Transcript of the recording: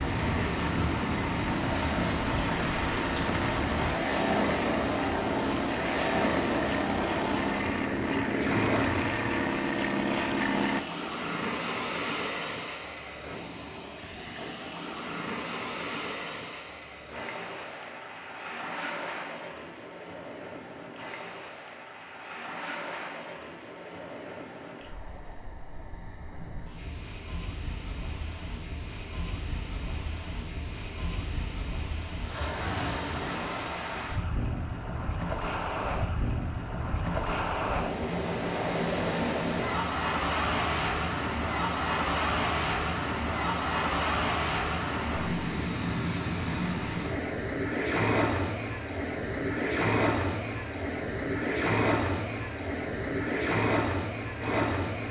(no speech)